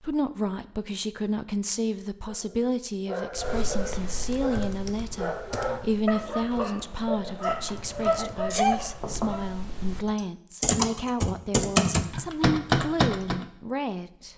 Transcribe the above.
could not write because she could not conceive the possibility of expressing sincerely in a letter even a 1,000th part of what she expressed by voice, smile, and glance, to make out what there was something blue and red